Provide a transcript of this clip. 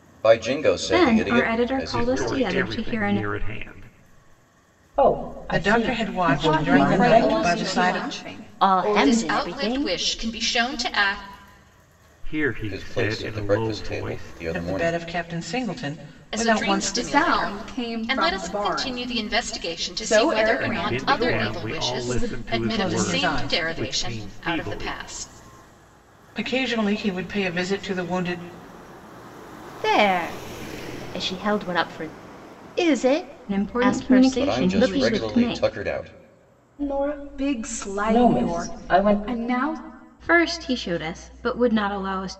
By jingo, said the idiot. Our editor called us together to hear an near at hand. Oh, the doctor had watched during the night by the side of this outlived wish can be shown to act. Here he said in a low voice at the bed of Captain Singleton. As a dream sound came and let us continue the investigation to see whether or not other evil wishes admitted the same derivation out of the past. Occasionally he would pay a visit to the wounded. There, as she held one up for. Is it an important communication? But I'm just regularly tuckered out. Nora, big slide door. I went. And now, first he showed us, but would not allow us